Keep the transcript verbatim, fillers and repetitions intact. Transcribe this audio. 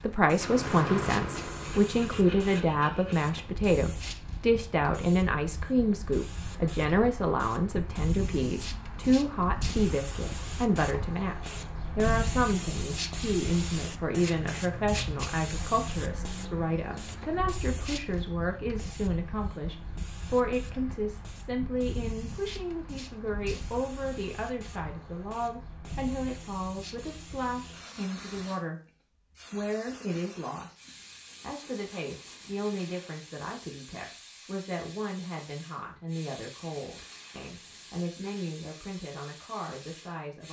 The price was twenty cents, which included a dab of mashed potato, dished out in an ice cream scoop, a generous allowance of tender peas, two hot tea biscuits, and butter to match. There are some things too intimate for even a professional agriculturist to write of. The master pusher's work is soon accomplished, for it consists simply in pushing the piece of gurry over the other side of the log until it falls with a splash into the water, where it is lost. As for the taste, the only difference that I could detect was that one had been hot and the other cold, and its menus are printed on a card the size of